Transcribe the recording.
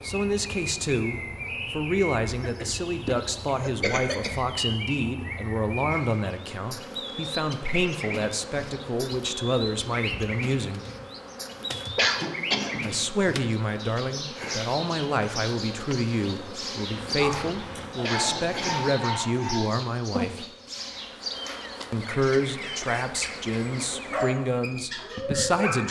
So in this case too, for realizing that the silly ducks thought his wife a fox indeed, and were alarmed on that account, he found painful that spectacle which to others might have been amusing. I swear to you, my darling, that all my life I will be true to you, will be faithful, will respect and reverence you who are my wife. Curs, traps, gins, spring guns, besides a